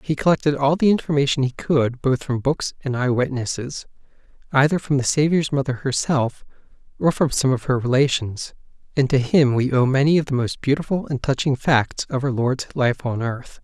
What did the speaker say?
He collected all the information he could, both from books and eyewitnesses, either from the Savior's mother herself or from some of her relations, and to him we owe many of the most beautiful and touching facts of our Lord's life on earth.